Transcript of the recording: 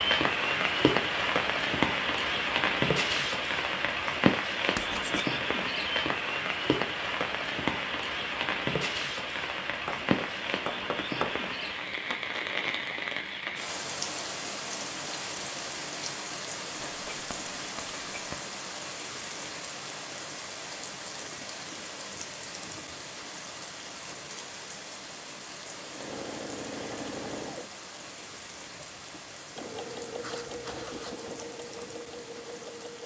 (no speech)